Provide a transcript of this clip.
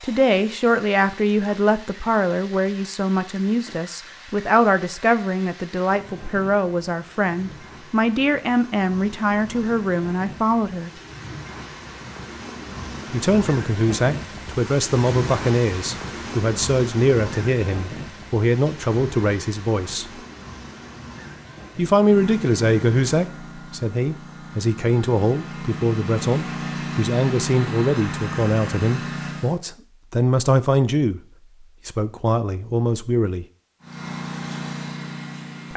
Today, shortly after you had left the parlor where you so much amused us, without our discovering that the delightful Pierrot was our friend, my dear M.M. retired to her room, and I followed her. He turned from Cahusac to address the mob of buccaneers, who had surged nearer to hear him, for he had not troubled to raise his voice. "You find me ridiculous, eh, Cahusac?" said he, as he came to a halt before the Breton, whose anger seemed already to have gone out of him. "What, then, must I find you?" He spoke quietly, almost wearily.